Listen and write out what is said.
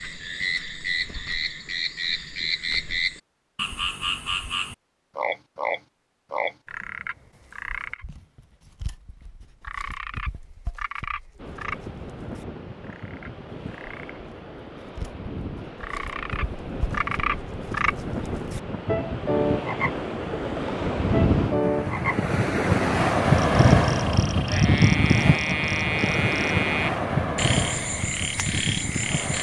(no speech)